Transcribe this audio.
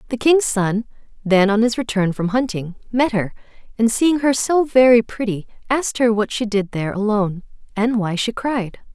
The king's son, then on his return from hunting, met her, and seeing her so very pretty, asked her what she did there alone, and why she cried.